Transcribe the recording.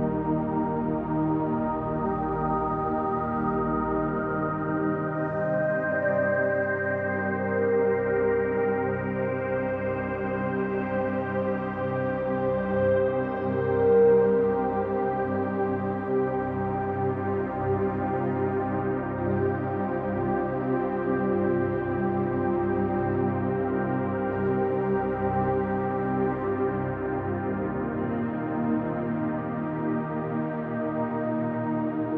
(no speech)